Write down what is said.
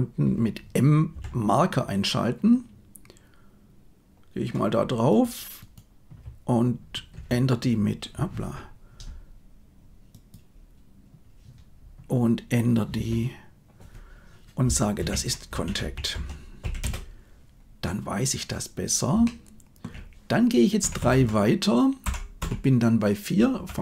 mit M-Marker einschalten. Gehe ich mal da drauf und ändere die mit hoppla, und ändere die und sage, das ist Contact. Dann weiß ich das besser. Dann gehe ich jetzt 3 weiter und bin dann bei 4.